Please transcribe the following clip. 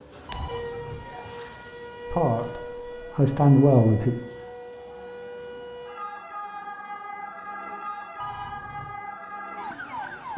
Part. I stand well with people.